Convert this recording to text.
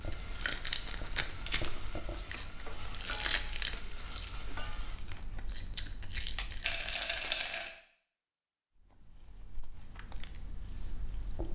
(no speech)